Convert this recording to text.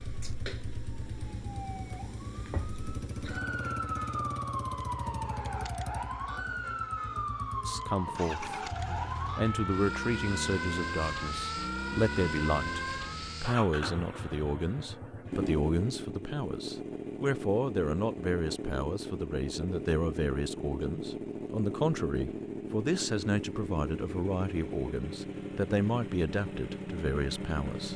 Come forth, and to the retreating surges of darkness, let there be light. Powers are not for the organs, but the organs for the powers. Wherefore there are not various powers for the reason that there are various organs. On the contrary, for this has nature provided a variety of organs, that they might be adapted to various powers.